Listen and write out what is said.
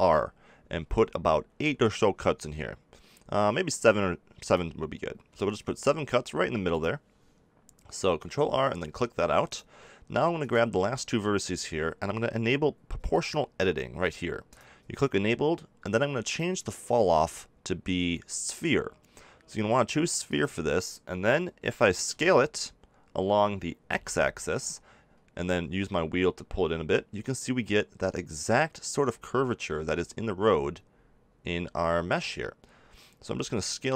R and put about 8 or so cuts in here. Maybe 7 would be good. So we'll just put 7 cuts right in the middle there. So Control R and then click that out. Now I'm going to grab the last 2 vertices here and I'm going to enable proportional editing right here. You click enabled and then I'm going to change the fall off to be sphere. So you're going to want to choose sphere for this, and then if I scale it along the x-axis and then use my wheel to pull it in a bit, you can see we get that exact sort of curvature that is in the road in our mesh here. So I'm just going to scale